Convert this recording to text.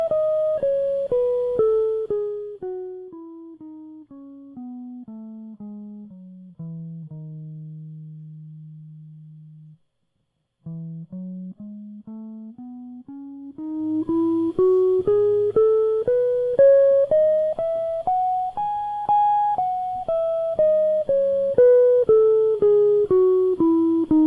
(no speech)